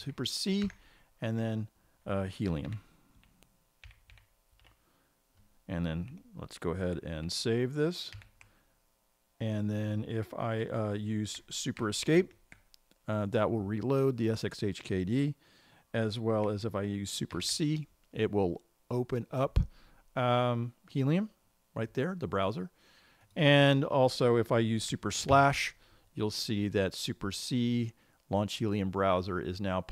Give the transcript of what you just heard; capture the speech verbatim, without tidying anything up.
super C, and then uh, helium. And then let's go ahead and save this. And then if I uh, use super escape, uh, that will reload the S X H K D, as well as if I use super C, it will open up um, helium right there, the browser. And also if I use super slash, you'll see that super C launch helium browser is now